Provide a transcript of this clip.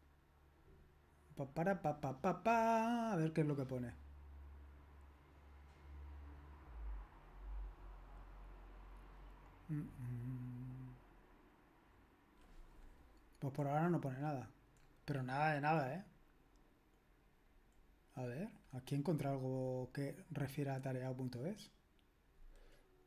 A ver qué es lo que pone. Pues por ahora no pone nada. Pero nada de nada, ¿eh? A ver, aquí encontré algo que refiere a tareao.es.